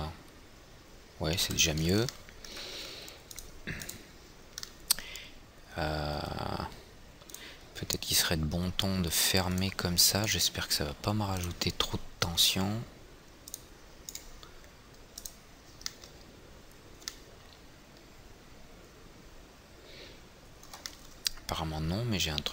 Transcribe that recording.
Ouais, c'est déjà mieux. Peut-être qu'il serait de bon ton de fermer comme ça. J'espère que ça va pas me rajouter trop de tension. Apparemment non, mais j'ai un truc